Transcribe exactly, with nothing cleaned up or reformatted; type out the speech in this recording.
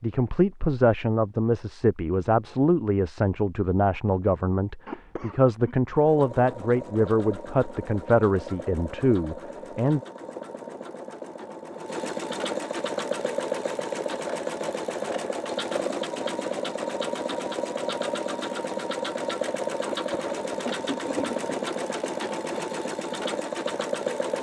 The complete possession of the Mississippi was absolutely essential to the national government because the control of that great river would cut the Confederacy in two, and